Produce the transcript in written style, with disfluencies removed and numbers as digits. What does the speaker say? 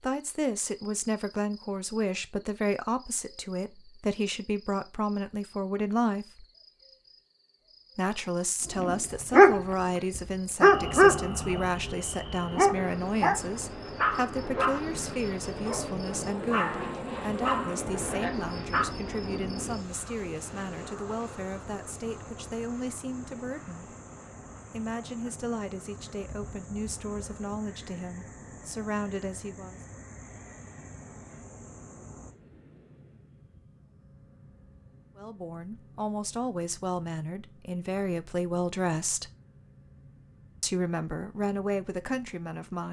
Besides this, it was never Glencore's wish, but the very opposite to it, that he should be brought prominently forward in life. Naturalists tell us that several varieties of insect existence we rashly set down as mere annoyances have their peculiar spheres of usefulness and good, and doubtless these same loungers contribute in some mysterious manner to the welfare of that state which they only seem to burden. Imagine his delight as each day opened new stores of knowledge to him, surrounded as he was. Well-born, almost always well-mannered, invariably well-dressed. To remember, ran away with a countryman of mine,